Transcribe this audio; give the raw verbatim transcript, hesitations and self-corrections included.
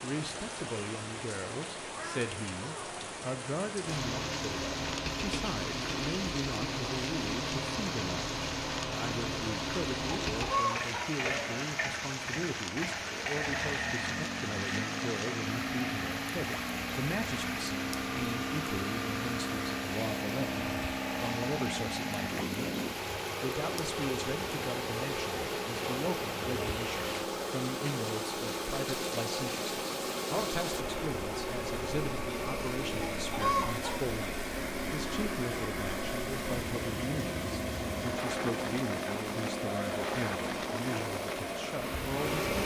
Respectable young girls, said he, are guarded and watched over. Besides, men do not as a rule succeed enough, either through courtesy or from a fear of being responsibilities, or because the selection of a young girl will not be to their credit. The magistracy, being equally the ministers of the law below, from whatever source it might be, will doubtless be as ready to guard the nation as the local regulations from the inroads of private licentiousness. Our past experience has exhibited the operational spirit in its full light. This chief method of action was by public meetings, which he spoke vehemently against the rival candidate, and now with the shut, or always